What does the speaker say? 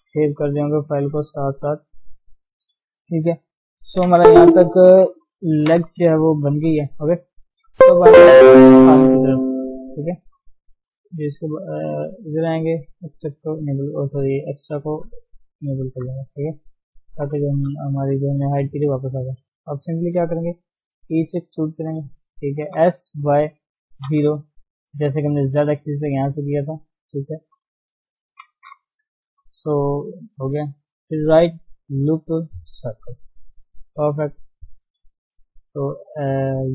Save कर देंगे file को साथ साथ। ठीक है, सो हमारा यहाँ तक लेग्स जो है वो बन गई है। ओके, तो ठीक है, जिसको इधर आएंगे एक्स्ट्रा को इनेबल और सॉरी एक्स्ट्रा को इनेबल कर लेंगे। ठीक है, ताकि जो हमारी जो है हाइट के लिए वापस आ जाए। अब सिंपली क्या करेंगे, E6 शूट करेंगे। ठीक है, SY0 जैसे कि हमने Z एक्सिस पे यहाँ से किया था। ठीक है, सो हो गया। फिर राइट लूप सर्कल, परफेक्ट। तो